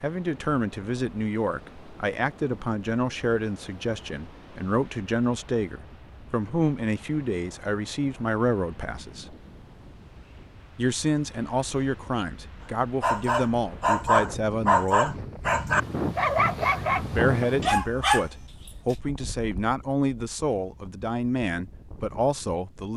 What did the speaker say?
Having determined to visit New York, I acted upon General Sheridan's suggestion and wrote to General Stager, from whom in a few days I received my railroad passes. "Your sins and also your crimes, God will forgive them all," replied Savonarola. Bareheaded and barefoot, hoping to save not only the soul of the dying man, but also the